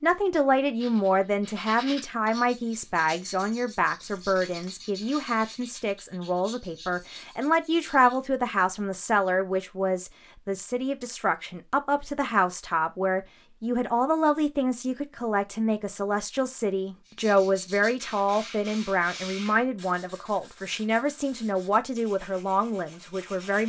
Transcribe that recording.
Nothing delighted you more than to have me tie my geese bags on your backs or burdens, give you hats and sticks and rolls of paper, and let you travel through the house from the cellar, which was the city of destruction, up to the housetop, where you had all the lovely things you could collect to make a celestial city. Jo was very tall, thin, and brown, and reminded one of a colt, for she never seemed to know what to do with her long limbs, which were very